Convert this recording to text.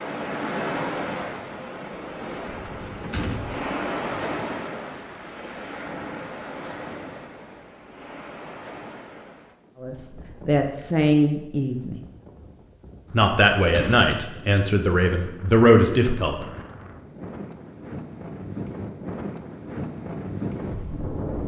That same evening. Not that way at night, answered the raven. The road is difficult.